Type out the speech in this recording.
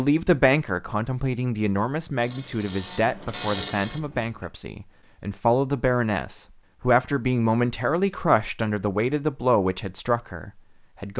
Leave the banker contemplating the enormous magnitude of his debt before the phantom of bankruptcy, and follow the Baroness, who, after being momentarily crushed under the weight of the blow which had struck her, had